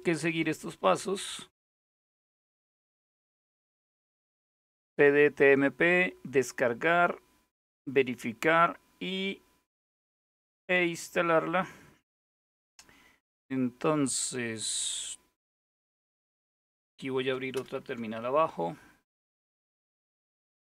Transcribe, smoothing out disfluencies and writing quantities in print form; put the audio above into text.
que seguir estos pasos. PDTMP, descargar, verificar e instalarla. Entonces, aquí voy a abrir otra terminal abajo.